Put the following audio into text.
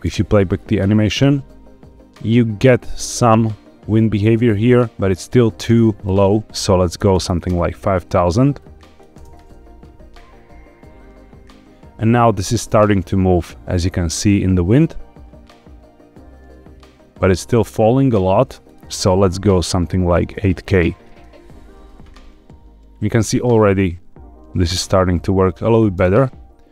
If you play back the animation, you get some wind behavior here, but it's still too low. So let's go something like 5000. And now this is starting to move, as you can see in the wind, but it's still falling a lot. So let's go something like 8K. You can see already this is starting to work a little bit better.